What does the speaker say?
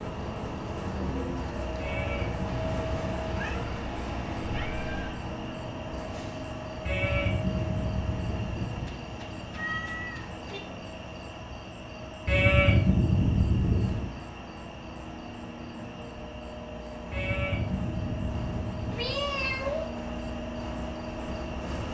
Meow.